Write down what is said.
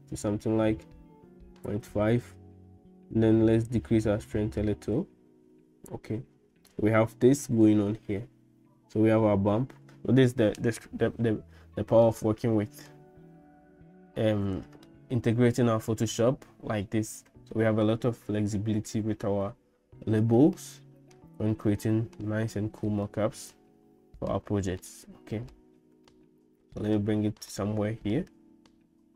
to something like 0.5. And then let's decrease our strength a little. Okay, we have this going on here, so we have our bump. So this is the power of working with integrating our Photoshop like this. So we have a lot of flexibility with our labels when creating nice and cool mockups for our projects. Okay, so let me bring it somewhere here.